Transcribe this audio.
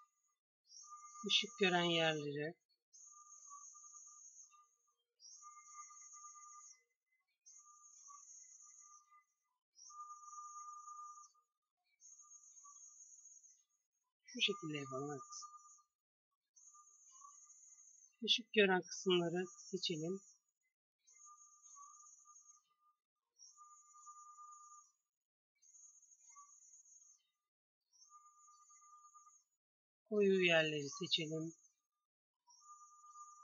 ışık gören yerleri, şu şekilde yapalım. Evet. Işık gören kısımları seçelim. Koyu yerleri seçelim.